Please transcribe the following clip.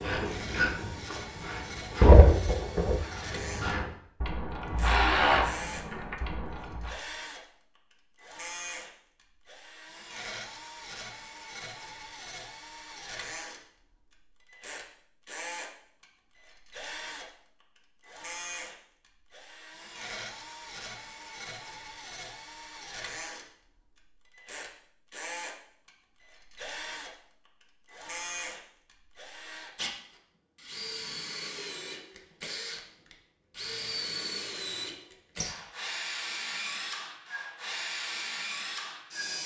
(no speech)